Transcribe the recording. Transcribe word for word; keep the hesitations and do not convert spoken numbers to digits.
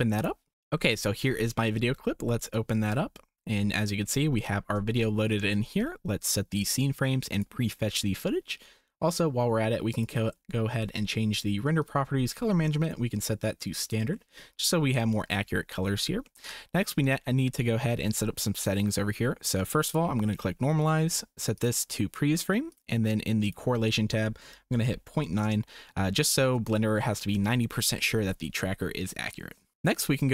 open that up. Okay, so here is my video clip. Let's open that up. And as you can see, we have our video loaded in here. Let's set the scene frames and prefetch the footage. Also, while we're at it, we can go ahead and change the render properties color management. We can set that to standard, just so we have more accurate colors here. Next, we need to go ahead and set up some settings over here. So first of all, I'm going to click normalize, set this to previous frame, and then in the correlation tab, I'm going to hit zero point nine, uh, just so Blender has to be ninety percent sure that the tracker is accurate. Next, we can go